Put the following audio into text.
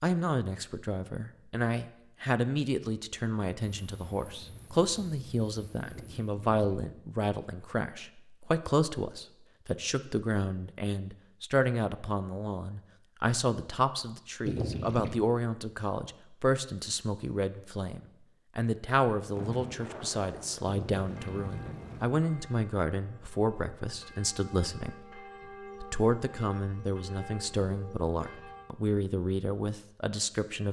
I am not an expert driver, and I had immediately to turn my attention to the horse. Close on the heels of that came a violent, rattling crash, quite close to us, that shook the ground, and, starting out upon the lawn, I saw the tops of the trees about the Oriental College burst into smoky red flame, and the tower of the little church beside it slide down into ruin. I went into my garden before breakfast and stood listening. Toward the common there was nothing stirring but a lark. Weary the reader with a description of